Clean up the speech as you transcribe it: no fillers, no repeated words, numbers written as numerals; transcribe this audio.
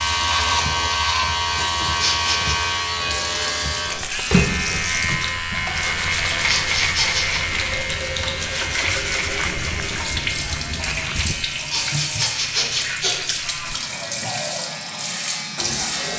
(no speech)